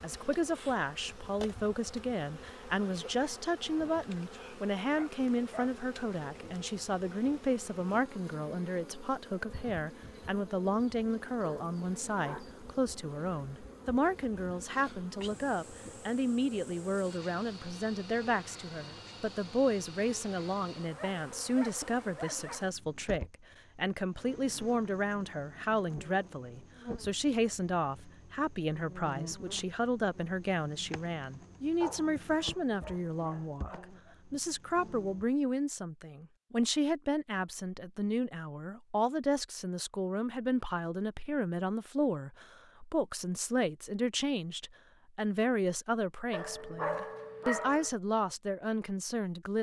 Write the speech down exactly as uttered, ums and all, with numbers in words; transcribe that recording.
As quick as a flash, Polly focused again and was just touching the button when a hand came in front of her Kodak and she saw the grinning face of a Marken girl under its pot-hook of hair and with a long dangling curl on one side, close to her own. The Marken girls happened to look up and immediately whirled around and presented their backs to her. But the boys racing along in advance soon discovered this successful trick and completely swarmed around her, howling dreadfully. So she hastened off, happy in her prize, which she huddled up in her gown as she ran. "You need some refreshment after your long walk. Missus Cropper will bring you in something." When she had been absent at the noon hour, all the desks in the schoolroom had been piled in a pyramid on the floor, books and slates interchanged, and various other pranks played. His eyes had lost their unconcerned glitter.